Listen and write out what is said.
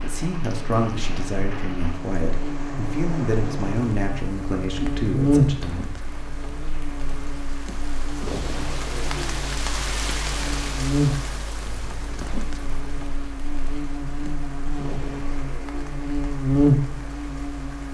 Seeing how strongly she desired to remain quiet, and feeling that it was my own natural inclination too at such a time,